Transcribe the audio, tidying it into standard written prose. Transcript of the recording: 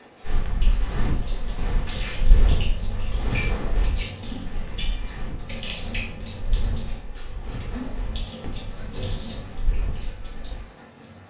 (no speech)